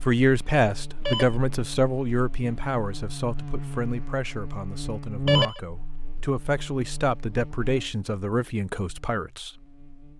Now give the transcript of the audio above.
For years past, the governments of several European powers have sought to put friendly pressure upon the Sultan of Morocco to effectually stop the depredations of the Riffian coast pirates.